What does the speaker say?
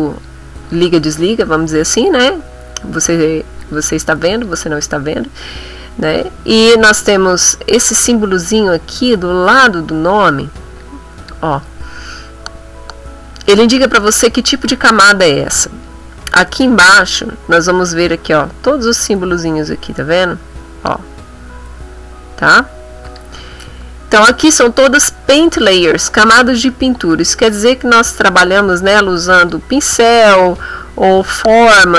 liga, desliga, vamos dizer assim, né? Você está vendo, você não está vendo, né? E nós temos esse símbolozinho aqui do lado do nome, ó. Ele indica para você que tipo de camada é essa. Aqui embaixo, nós vamos ver aqui, ó, todos os símbolozinhos aqui, tá vendo? Ó, tá? Então, aqui são todas paint layers, camadas de pintura. Isso quer dizer que nós trabalhamos nela usando pincel ou forma